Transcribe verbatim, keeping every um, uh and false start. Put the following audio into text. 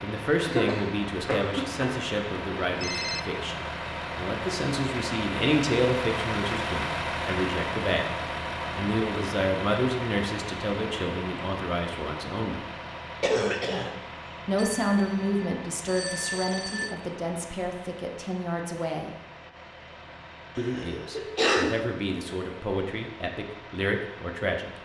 And the first thing would be to establish a censorship of the writer's fiction. And let the censors receive any tale of fiction which is good, and reject the bad. And we will desire mothers and nurses to tell their children the authorized ones only. No sound or movement disturbed the serenity of the dense pear thicket ten yards away. It is, will never be the sort of poetry, epic, lyric, or tragic,